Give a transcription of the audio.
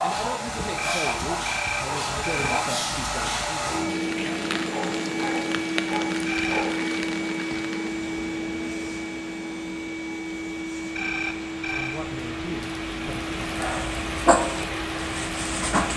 I don't usually make cold. I feel like what they do.